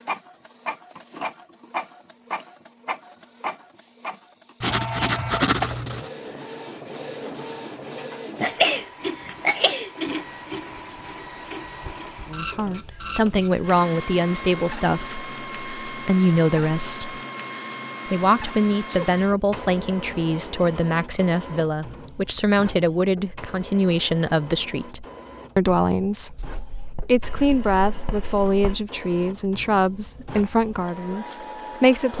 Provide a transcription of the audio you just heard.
Something went wrong with the unstable stuff, and you know the rest. They walked beneath the venerable flanking trees toward the Maxineff villa, which surmounted a wooded continuation of the street. Dwellings. Its clean breath, with foliage of trees and shrubs in front gardens, makes it